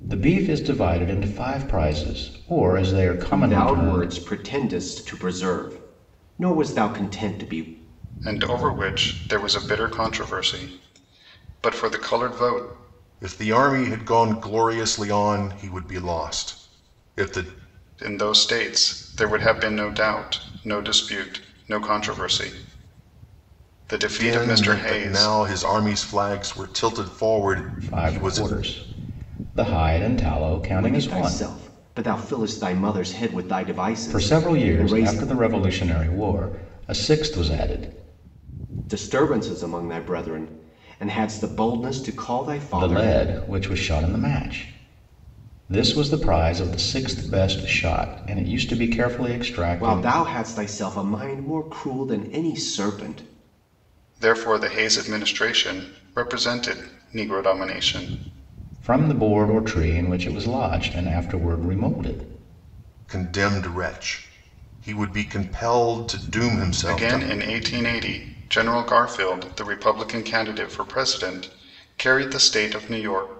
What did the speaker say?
The beef is divided into 5 prizes, or as they are commonly termed, thou words pretendest to preserve, nor wast thou content to be, and over which there was a bitter controversy. But for the colored vote, if the army had gone gloriously on, he would be lost. In those states, there would have been no doubt, no dispute, no controversy. The defeat of Mr. Hayes. Now his army's flags were tilted forward. 5 quarters. The hide and tallow counting as 1. Thyself, but thou fillest thy mother's head with thy devices. For several years after the Revolutionary War, a 6th was added. Disturbances among thy brethren, and hadst the boldness to call thy father the lead which was shot in the match. This was the prize of the 6th best shot, and it used to be carefully extracted. While thou hadst thyself a mind more cruel than any serpent. Therefore the Hayes administration represented Negro domination. From the board or tree in which it was lodged and afterward remolded. Condemned wretch. He would be compelled to doom himself. Again in 1880, General Garfield, the Republican candidate for president, carried the state of New York